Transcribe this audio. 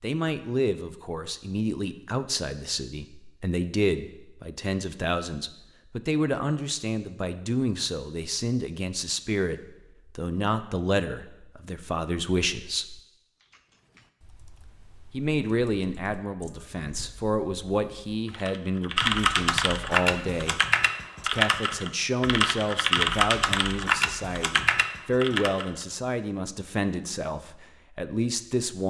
They might live, of course, immediately outside the city, and they did, by tens of thousands, but they were to understand that by doing so they sinned against the spirit, though not the letter of their father's wishes. He made really an admirable defense, for it was what he had been repeating to himself all day. Catholics had shown themselves the avowed enemies of society. Very well, then society must defend itself. At least this one